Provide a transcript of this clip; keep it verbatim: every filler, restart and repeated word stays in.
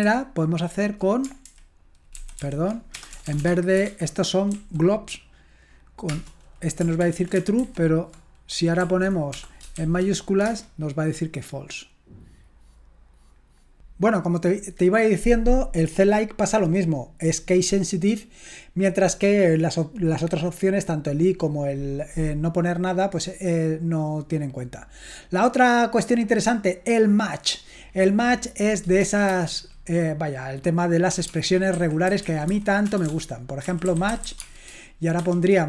manera podemos hacer con, perdón, en vez de, estos son globs, con este nos va a decir que true, pero si ahora ponemos en mayúsculas nos va a decir que false. Bueno, como te, te iba diciendo, el C-like pasa lo mismo, es case sensitive, mientras que las, las otras opciones, tanto el i como el eh, no poner nada, pues eh, no tienen en cuenta. La otra cuestión interesante, el match. El match es de esas, eh, vaya, el tema de las expresiones regulares que a mí tanto me gustan. Por ejemplo, match, y ahora pondría